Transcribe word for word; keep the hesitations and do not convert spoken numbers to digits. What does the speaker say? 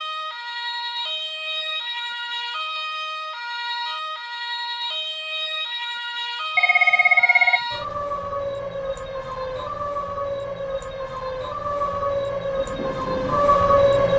(no speech)